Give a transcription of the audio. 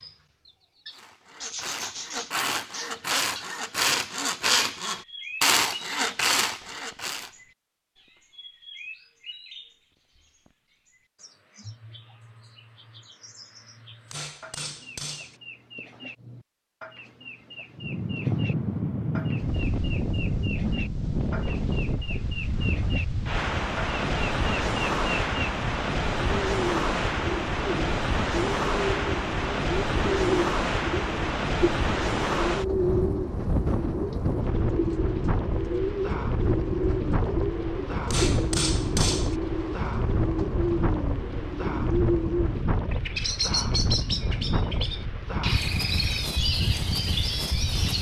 (no speech)